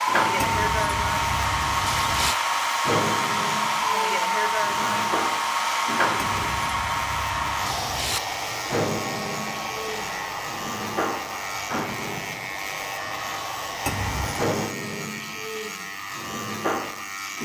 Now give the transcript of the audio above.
(no speech)